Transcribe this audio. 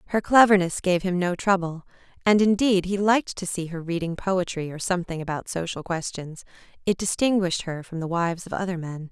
Her cleverness gave him no trouble, and indeed he liked to see her reading poetry or something about social questions. It distinguished her from the wives of other men.